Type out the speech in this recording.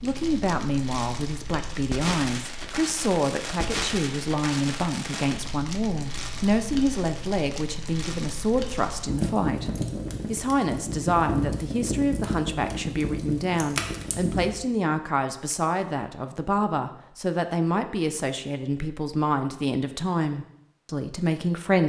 Looking about meanwhile with his black beady eyes, Chris saw that Claggett Chew was lying in a bunk against one wall, nursing his left leg which had been given a sword thrust in the fight. His Highness desired that the history of the hunchback should be written down and placed in the archives beside that of the barber, so that they might be associated in people's mind to the end of time, to making friends